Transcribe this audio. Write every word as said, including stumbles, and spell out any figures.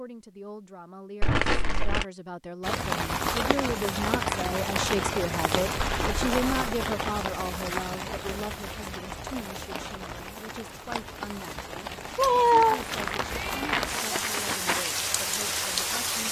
According to the old drama, Lear asks his daughters about their love for him. Cordelia does not say, as Shakespeare has it, that she will not give her father all her love, but will love her husband too should she marry, which is quite unnatural. Well, she says that she cannot accept her love in words, but hopes that her husband